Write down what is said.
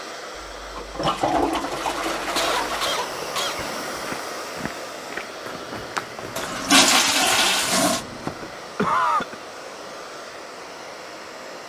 (no speech)